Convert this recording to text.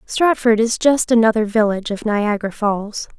Stratford is just another village of Niagara Falls.